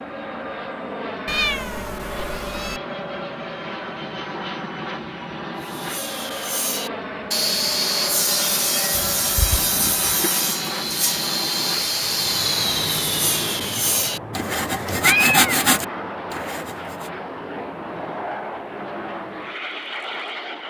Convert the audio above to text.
(no speech)